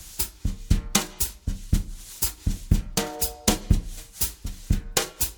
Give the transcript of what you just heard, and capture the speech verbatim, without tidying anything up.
(no speech)